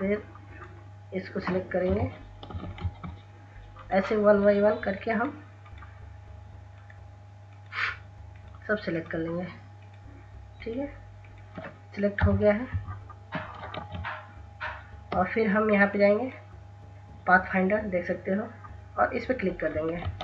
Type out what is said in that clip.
फिर इसको सिलेक्ट करेंगे। ऐसे 1 बाय 1 करके हम सब सिलेक्ट कर लेंगे। ठीक है, सिलेक्ट हो गया है। और फिर हम यहाँ पे जाएंगे पाथ फाइंडर, देख सकते हो, और इस पर क्लिक कर देंगे।